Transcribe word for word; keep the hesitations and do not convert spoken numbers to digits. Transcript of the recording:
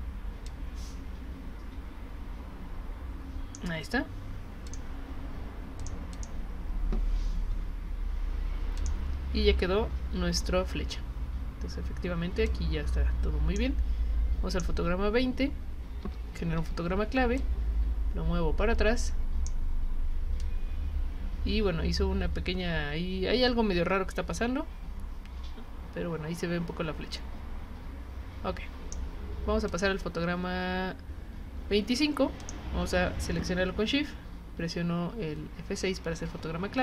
Ahí está. Y ya quedó nuestra flecha. Entonces efectivamente aquí ya está todo muy bien. Vamos al fotograma veinte. Genero un fotograma clave. Lo muevo para atrás. Y bueno, hizo una pequeña... Ahí, hay algo medio raro que está pasando. Pero bueno, ahí se ve un poco la flecha. Ok. Vamos a pasar al fotograma veinticinco. Vamos a seleccionarlo con Shift. Presiono el F seis para hacer fotograma clave.